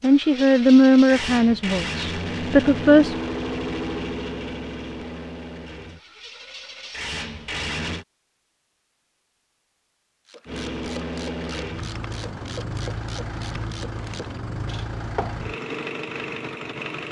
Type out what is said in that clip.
Then she heard the murmur of Hannah's voice, but her first